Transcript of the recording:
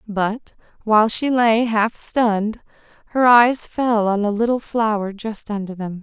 But while she lay half stunned, her eyes fell on a little flower just under them.